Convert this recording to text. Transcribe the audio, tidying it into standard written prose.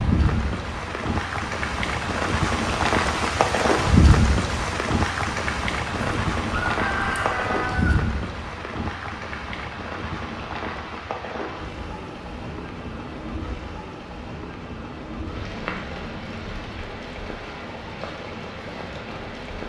(no speech)